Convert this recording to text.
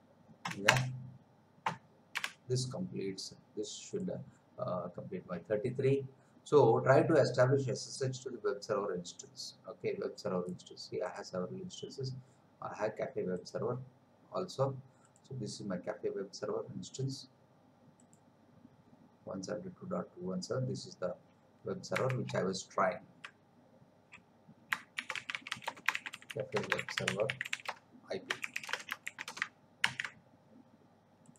Yeah, this completes. This should complete my 33. So try to establish SSH to the web server instance. Okay, web server instance. See, I have several instances. I have Caffe web server also. So this is my Caffe web server instance. 172.217. This is the web server which I was trying. Caffe web server IP.